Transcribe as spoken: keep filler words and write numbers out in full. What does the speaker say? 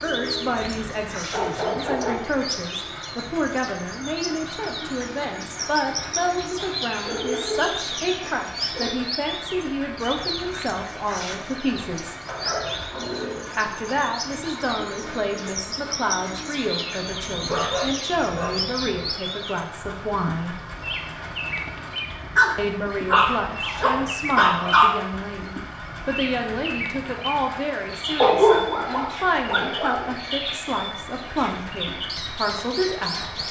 Urged by these exhortations and reproaches, the poor governor made an attempt to advance, but fell to the ground with such a crash that he fancied he had broken himself all to pieces. After that Missus Darnley played Missus McLeod's reel for the children, and Joe made Maria take a glass of wine. Made Maria blush and smile at the young lady, but the young lady took it all very seriously, and finally cut a thick slice of plum cake, parcelled it out,